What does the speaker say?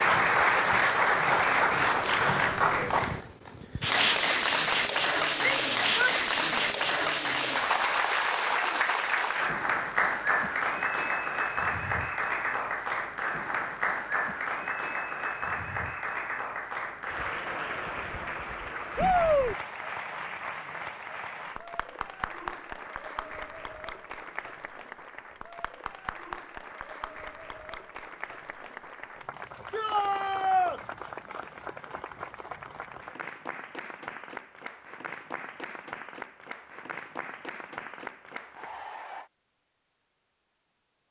(no speech)